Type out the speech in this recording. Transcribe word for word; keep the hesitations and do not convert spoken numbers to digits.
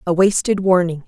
A wasted warning.